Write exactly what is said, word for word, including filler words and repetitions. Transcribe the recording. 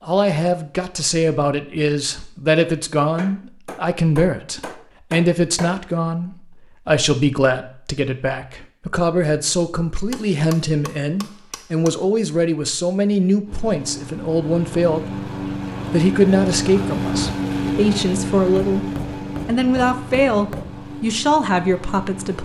All I have got to say about it is that if it's gone, I can bear it. And if it's not gone, I shall be glad to get it back. Micawber had so completely hemmed him in, and was always ready with so many new points if an old one failed, that he could not escape from us. Patience for a little, and then without fail, you shall have your puppets to play.